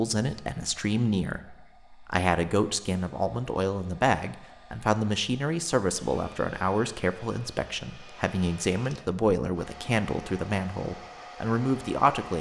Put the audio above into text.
holes in it and a stream near. I had a goat skin of almond oil in the bag, and found the machinery serviceable after an hour's careful inspection, having examined the boiler with a candle through the manhole, and removed the autoclave